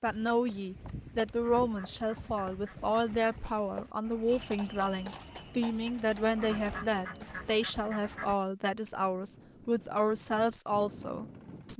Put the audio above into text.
But know ye that the Romans shall fall with all their power on the Wolfing dwelling, deeming that when they have that, they shall have all that is ours, with ourselves also.